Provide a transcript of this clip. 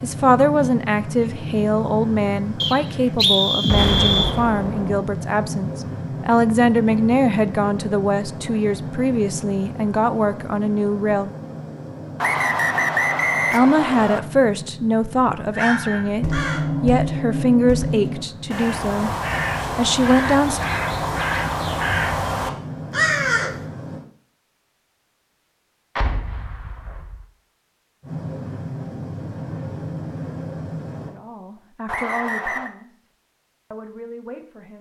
His father was an active, hale old man, quite capable of managing the farm in Gilbert's absence. Alexander McNair had gone to the West 2 years previously and got work on a new rail. Alma had at first no thought of answering it, yet her fingers ached to do so. As she went downstairs, after all you promised, I would really wait for him.